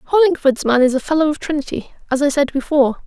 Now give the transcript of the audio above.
Hollingford's man is a fellow of Trinity, as I said before.